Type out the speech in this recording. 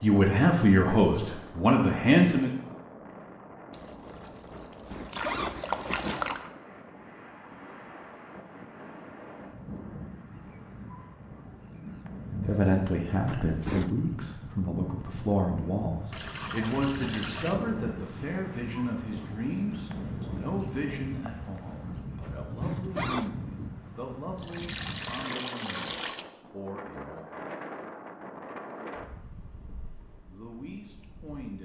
You would have for your host one of the handsomest... Evidently had been for weeks from the look of the floor and walls. It was to discover that the fair vision of his dreams was no vision at all, but a lovely moon, the loveliest on the moon, or in all. Louise Toynde